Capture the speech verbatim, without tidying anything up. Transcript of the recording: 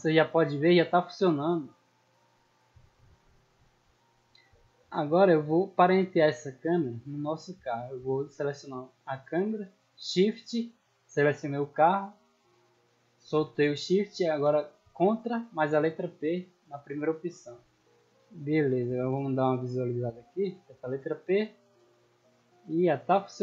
Você já pode ver, já está funcionando. Agora eu vou parentear essa câmera no nosso carro. Eu vou selecionar a câmera, Shift, selecionei o carro, soltei o Shift, agora Ctrl mais a letra P na primeira opção. Beleza, agora vamos dar uma visualizada aqui, essa letra P, e já está funcionando.